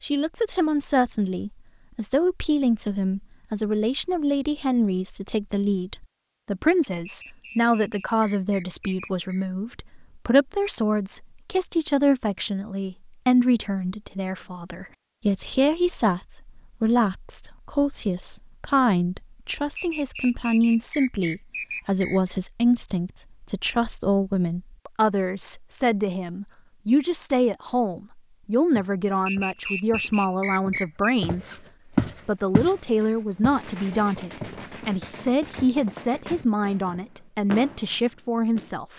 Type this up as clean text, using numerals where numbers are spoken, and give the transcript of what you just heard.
She looked at him uncertainly, as though appealing to him as a relation of Lady Henry's to take the lead. The princes, now that the cause of their dispute was removed, put up their swords, kissed each other affectionately, and returned to their father. Yet here he sat, relaxed, courteous, kind, trusting his companion simply, as it was his instinct to trust all women. Others said to him, "You just stay at home. You'll never get on much with your small allowance of brains." But the little tailor was not to be daunted, and he said he had set his mind on it and meant to shift for himself.